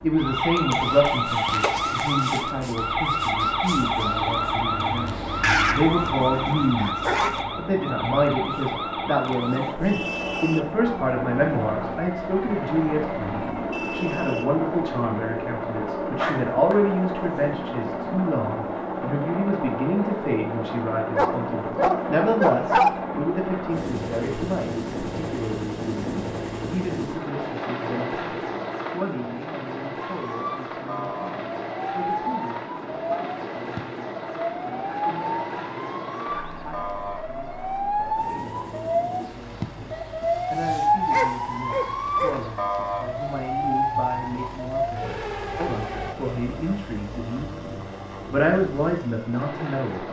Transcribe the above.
It was the same with the Russian princes, to whom the title of princeton refused when they once lived in Paris. They were called Guises, but they did not mind it because that word meant prince. In the first part of my memoirs, I had spoken of Juliette Goudy. She had a wonderful charm in her countenance, but she had already used her advantages too long, and her beauty was beginning to fade when she arrived at Fontainebleau. Nevertheless, Louis XV was very polite, particularly to women, even to his mistresses and assistants. One evening I was in the corridor answering my card. For the 2 ladies I was waiting for the and I happened to catch the visitor at half past when the clock struck 8 in Monsieur Street, and I repeated the little note, spoiling myself, whom I amused by making love to her, or rather, for I intrigued to do so. But I was wise enough not to meddle with